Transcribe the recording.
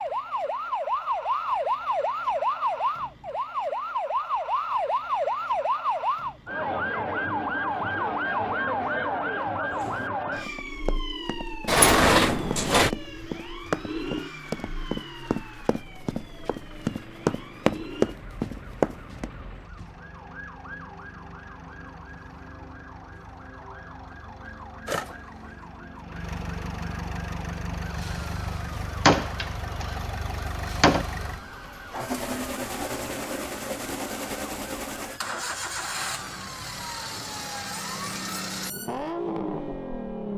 (no speech)